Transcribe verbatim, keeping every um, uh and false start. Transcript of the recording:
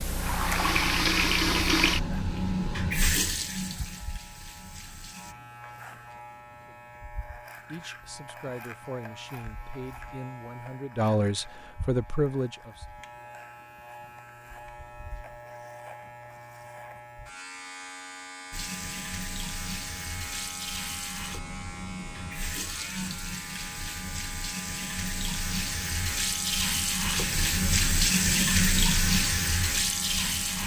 Each subscriber for a machine paid in one hundred dollars for the privilege of...